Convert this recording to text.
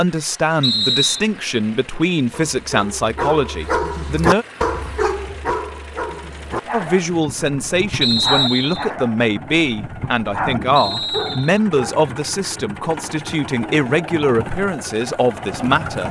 understand the distinction between physics and psychology. The nerve visual sensations, when we look at them, may be, and I think are, members of the system constituting irregular appearances of this matter.